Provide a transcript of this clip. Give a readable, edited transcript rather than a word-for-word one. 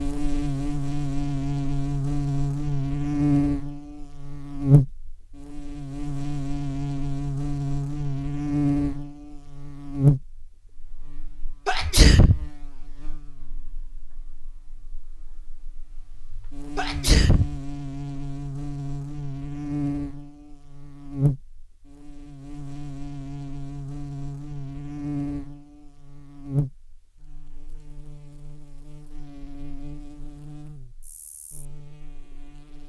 (no speech)